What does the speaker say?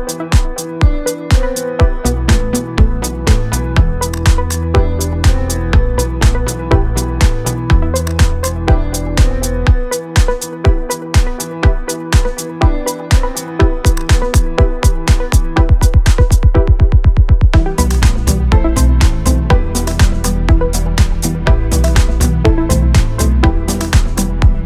(no speech)